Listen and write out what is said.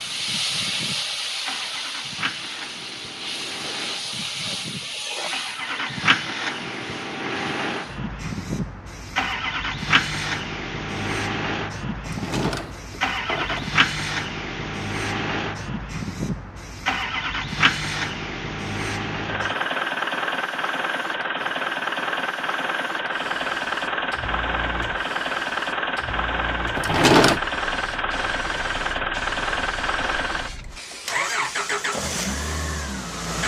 (no speech)